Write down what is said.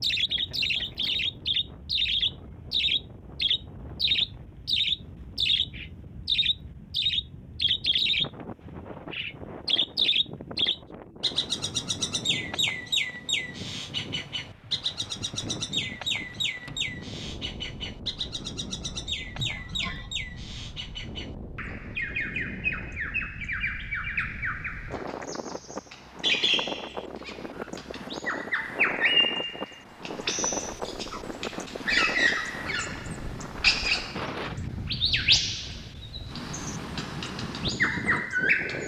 (no speech)